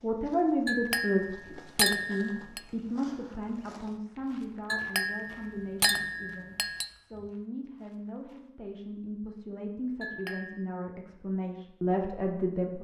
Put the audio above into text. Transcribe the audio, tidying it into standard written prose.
Whatever may be the truth, said he, it must depend upon some bizarre and rare combination of events, so we need have no hesitation in postulating such events in our explanation left at the depot.